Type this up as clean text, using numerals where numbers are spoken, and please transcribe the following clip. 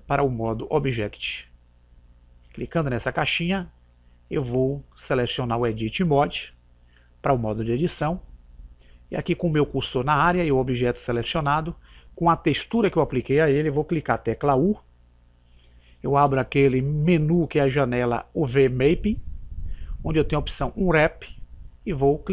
para o modo Object. Clicando nessa caixinha, eu vou selecionar o Edit Mode para o modo de edição. E aqui com o meu cursor na área e o objeto selecionado, com a textura que eu apliquei a ele, eu vou clicar a tecla U. Eu abro aquele menu que é a janela UV Mapping, onde eu tenho a opção Unwrap e vou clicar